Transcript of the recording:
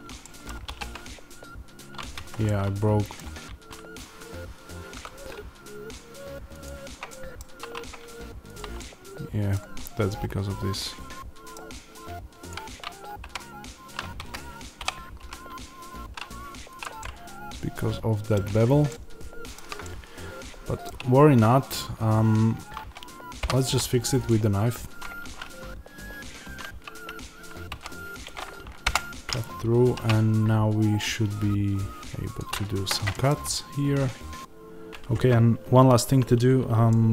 Yeah, I broke. Yeah, that's because of this. It's because of that bevel. But worry not. Let's just fix it with the knife. Cut through, and now we should be able to do some cuts here. Okay, and one last thing to do.